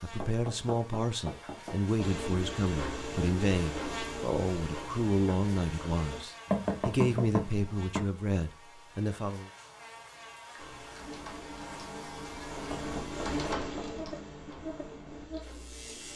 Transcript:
prepared a small parcel and waited for his coming, but in vain. Oh, what a cruel long night it was. He gave me the paper which you have read, and the following.